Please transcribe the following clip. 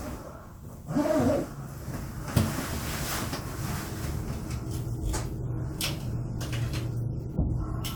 (no speech)